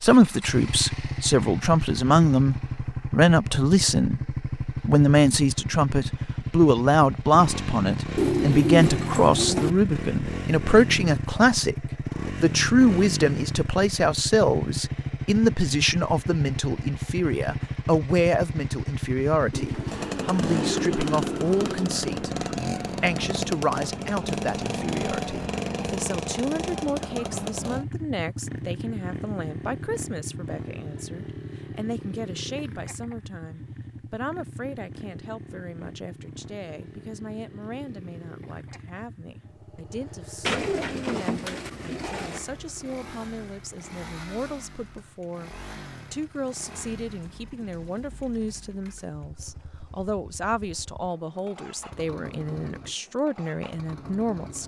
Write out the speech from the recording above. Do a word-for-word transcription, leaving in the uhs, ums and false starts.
Some of the troops, several trumpeters among them, ran up to listen, when the man seized a trumpet, blew a loud blast upon it, and began to cross the Rubicon. In approaching a classic, the true wisdom is to place ourselves in the position of the mental inferior, aware of mental inferiority, humbly stripping off all conceit, anxious to rise out of that inferiority. If they sell two hundred more cakes this month and next, they can have the lamp by Christmas, Rebecca answered, and they can get a shade by summertime. But I'm afraid I can't help very much after today, because my Aunt Miranda may not like to have me. By dint of so great an effort, and putting such a seal upon their lips as never mortals put before, two girls succeeded in keeping their wonderful news to themselves, although it was obvious to all beholders that they were in an extraordinary and abnormal state.